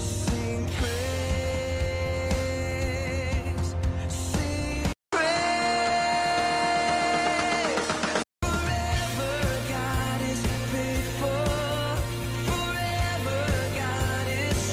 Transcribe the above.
(no speech)